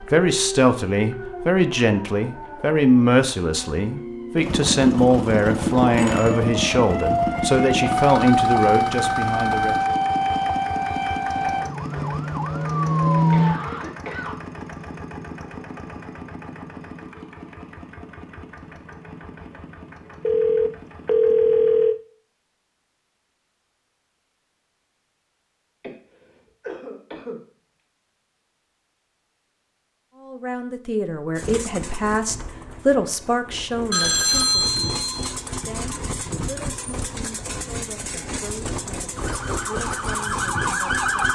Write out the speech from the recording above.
Very stealthily, very gently, very mercilessly, Victor sent Morlvera flying over his shoulder so that she fell into the road just behind the all round the theater where it had passed, little sparks shone like twinkles. Then, little smoking